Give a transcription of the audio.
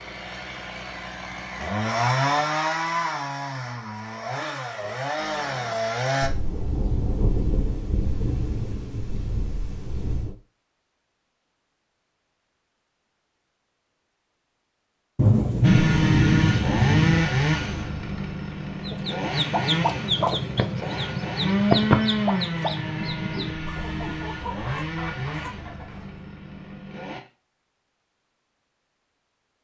(no speech)